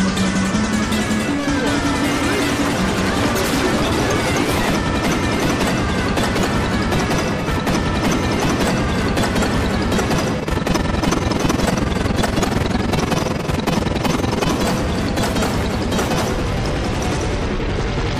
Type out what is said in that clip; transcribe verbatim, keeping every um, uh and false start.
(no speech)